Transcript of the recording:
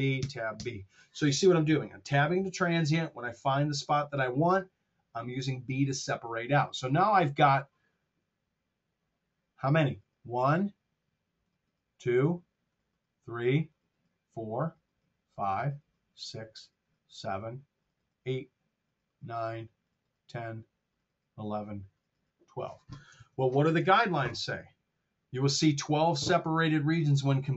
B, tab B. So you see what I'm doing. I'm tabbing to transient. When I find the spot that I want, I'm using B to separate out. So now I've got how many? 1, 2, 3, 4, 5, 6, 7, 8, 9, 10, 11, 12. Well, what do the guidelines say? You will see 12 separated regions when